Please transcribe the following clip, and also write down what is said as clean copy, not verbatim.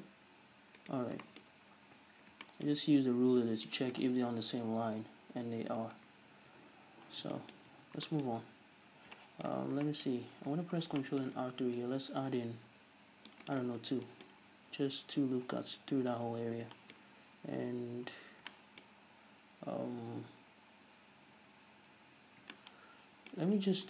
Alright, I just use the ruler to check if they're on the same line, and they are. So let's move on. Let me see. I want to press Control and R3 here. Let's add in, I don't know, 2. Just 2 loop cuts through that whole area. And let me just